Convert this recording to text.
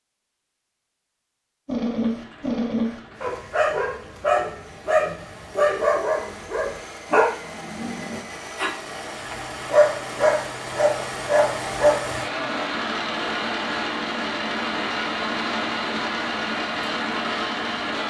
(no speech)